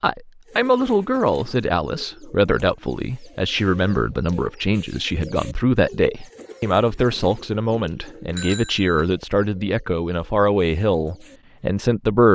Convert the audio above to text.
I'm a little girl, said Alice, rather doubtfully, as she remembered the number of changes she had gone through that day. Came out of their sulks in a moment, and gave a cheer that started the echo in a faraway hill, and sent the bird